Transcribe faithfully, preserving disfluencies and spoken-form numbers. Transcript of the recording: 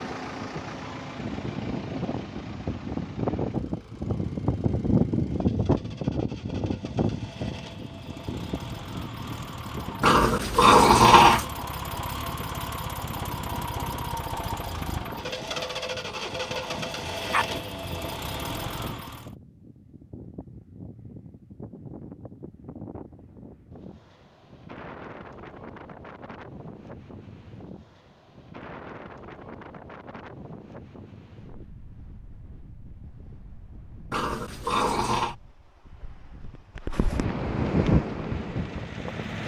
(no speech)